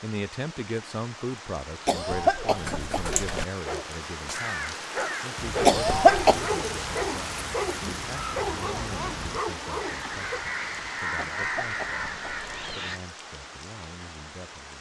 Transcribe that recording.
In the attempt to get some food products in greater quantities in a given area at a given time,